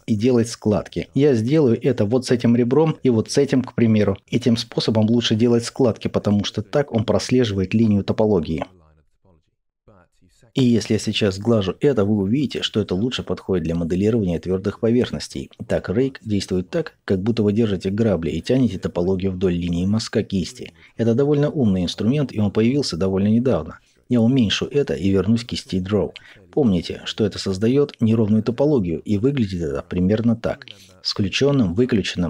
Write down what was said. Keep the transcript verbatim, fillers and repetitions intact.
и делать складки. Я сделаю это вот с этим ребром и вот с этим, к примеру. Этим способом лучше делать складки, потому что так он прослеживает линию топологии. И если я сейчас сглажу это, вы увидите, что это лучше подходит для моделирования твердых поверхностей. Так, рейк действует так, как будто вы держите грабли и тянете топологию вдоль линии мазка кисти. Это довольно умный инструмент, и он появился довольно недавно. Я уменьшу это и вернусь к кисти Draw. Помните, что это создает неровную топологию, и выглядит это примерно так. С включенным, выключенным